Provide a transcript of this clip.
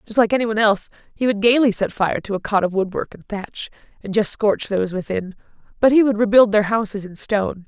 Just like anyone else, he would gaily set fire to a cot of woodwork and thatch, and just scorch those within, but he would rebuild their houses in stone,